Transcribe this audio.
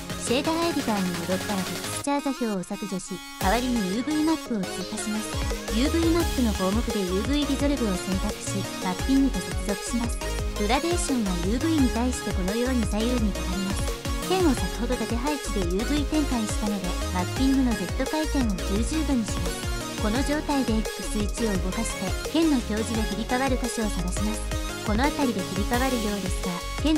シェーダーエディターに戻ったらテクスチャー座標を削除し、代わりに UV マップを追加します。UV マップの項目で UV リゾルブを選択し、マッピングと接続します。グラデーションは UV に対してこのように左右にかかります。線を先ほど縦配置で UV 展開したので、マッピングの Z 回転を90度にします。この状態で X1 を動かして、剣の表示が切り替わる箇所を探します。この辺りで切り替わるようですが、剣